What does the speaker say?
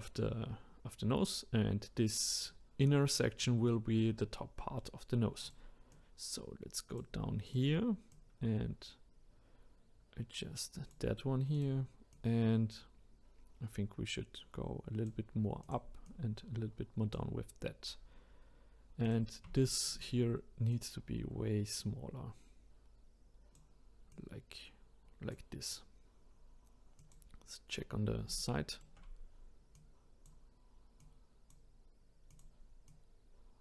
of the nose, and this inner section will be the top part of the nose. So let's go down here and adjust that one here, and I think we should go a little bit more up and a little bit more down with that. And this here needs to be way smaller, like this. Let's check on the side.